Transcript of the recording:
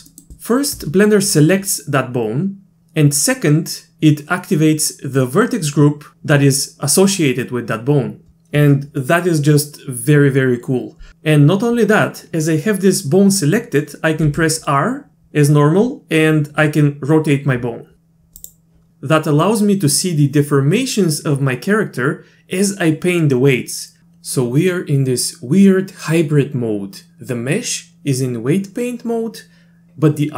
First, Blender selects that bone, and second, it activates the vertex group that is associated with that bone. And that is just very, very cool. And not only that, as I have this bone selected, I can press R as normal and I can rotate my bone. That allows me to see the deformations of my character as I paint the weights. So we are in this weird hybrid mode. The mesh is in weight paint mode, but the